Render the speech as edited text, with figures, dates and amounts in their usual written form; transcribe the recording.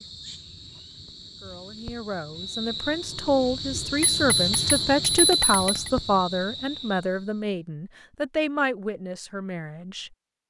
And he arose, and the prince told his 3 servants to fetch to the palace the father and mother of the maiden, that they might witness her marriage.